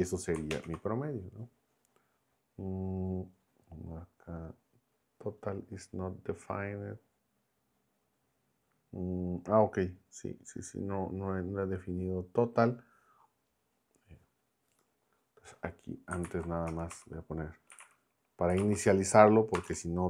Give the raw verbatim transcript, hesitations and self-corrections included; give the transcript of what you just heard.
Eso sería mi promedio, ¿no? Mm, acá, total is not defined. Mm, ah, ok, sí, sí, sí, no, no he, no he definido total. Entonces aquí antes nada más voy a poner para inicializarlo, porque si no